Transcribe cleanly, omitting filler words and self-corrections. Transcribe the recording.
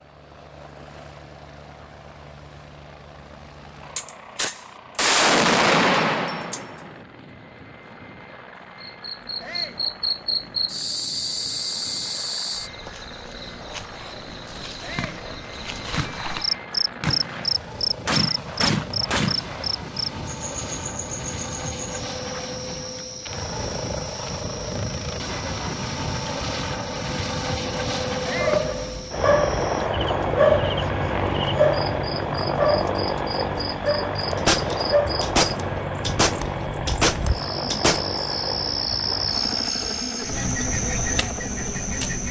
(no speech)